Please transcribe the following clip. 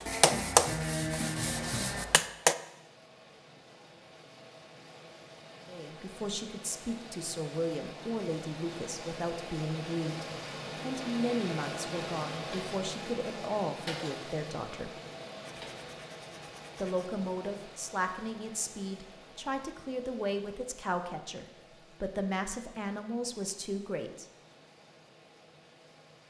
Before she could speak to Sir William or Lady Lucas without being grieved, and many months were gone before she could at all forgive their daughter. The locomotive, slackening its speed, tried to clear the way with its cowcatcher, but the mass of animals was too great.